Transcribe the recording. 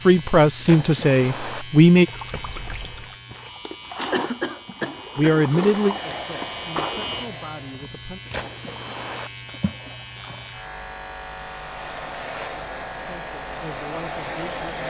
Free press seemed to say, we are admittedly equipped in a sexual body with a of the life of Great Britain